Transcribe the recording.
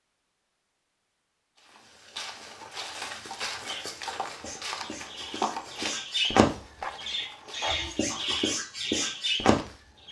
(no speech)